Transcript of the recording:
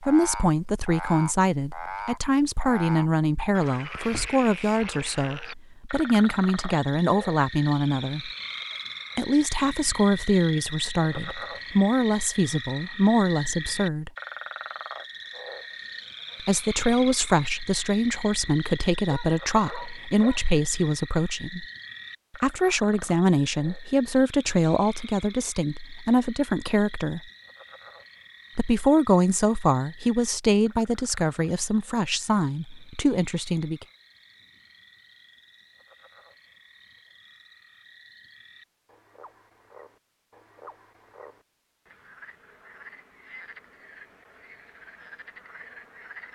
From this point, the three coincided, at times parting and running parallel for a score of yards or so, but again coming together and overlapping one another. At least half a score of theories were started, more or less feasible, more or less absurd. As the trail was fresh, the strange horseman could take it up at a trot, in which pace he was approaching. After a short examination, he observed a trail altogether distinct and of a different character. But before going so far, he was stayed by the discovery of some fresh sign, too interesting to be.